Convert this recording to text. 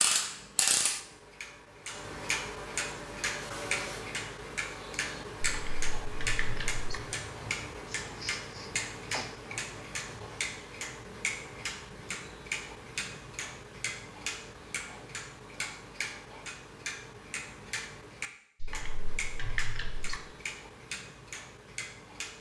(no speech)